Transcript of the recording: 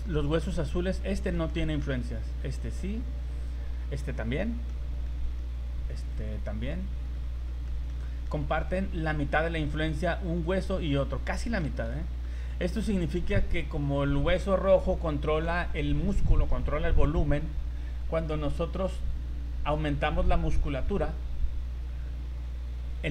Los huesos azules, este no tiene influencias. Este sí. Este también. Este también. Comparten la mitad de la influencia un hueso y otro. Casi la mitad, ¿eh? Esto significa que como el hueso rojo controla el músculo, controla el volumen, cuando nosotros aumentamos la musculatura,